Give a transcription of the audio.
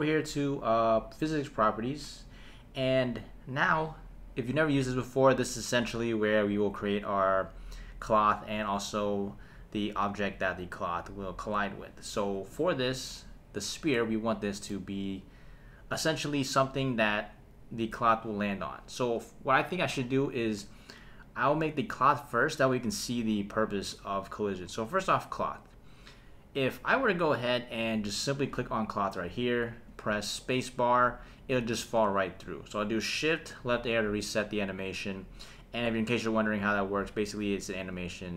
We're here to physics properties, and now if you've never used this before, this is essentially where we will create our cloth and also the object that the cloth will collide with. So for this, the sphere, we want this to be essentially something that the cloth will land on. So what I think I should do is I'll make the cloth first, that way we can see the purpose of collision. So first off, cloth. If I were to go ahead and just simply click on cloth right here, press spacebar, it'll just fall right through. So I'll do shift left arrow to reset the animation. And in case you're wondering how that works, basically it's an animation